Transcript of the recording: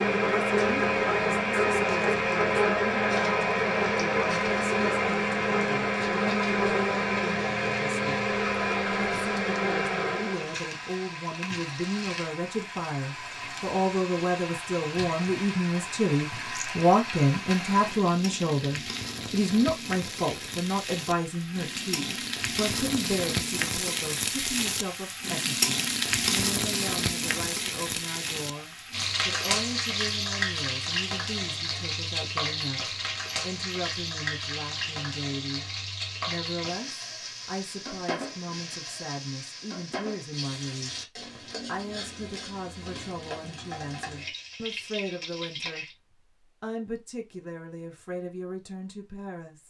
Over a wretched fire, for although the weather was still warm, the evening was chilly, walked in and tapped her on the shoulder. It is not my fault for not advising her tea, for I couldn't bear to see the poor ghost kicking herself up pleasantly, and when Leon had the right to open our door, but only to bring in our meals, and even these we took without getting up, interrupting them with laughter and gaiety. Nevertheless, I surprised moments of sadness, even tears in Marguerite. I asked her the cause of her trouble, and she answered, "I'm afraid of the winter. I'm particularly afraid of your return to Paris."